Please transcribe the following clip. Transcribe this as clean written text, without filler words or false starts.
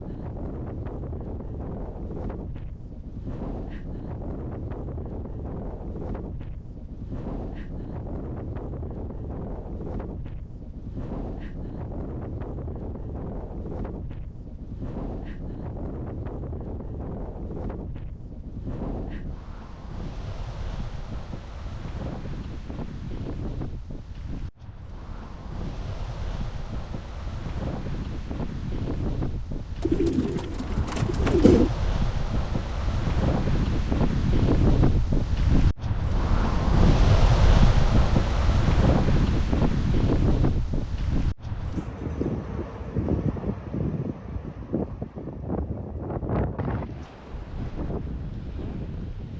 (no speech)